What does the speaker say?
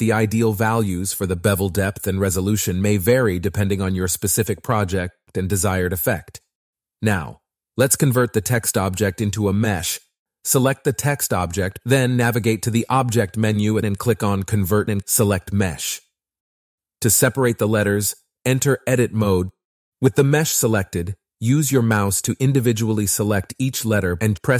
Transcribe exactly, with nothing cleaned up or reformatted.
The ideal values for the bevel depth and resolution may vary depending on your specific project and desired effect. Now, let's convert the text object into a mesh. Select the text object, then navigate to the Object menu and click on Convert and select Mesh. To separate the letters, enter Edit Mode. With the mesh selected, use your mouse to individually select each letter and press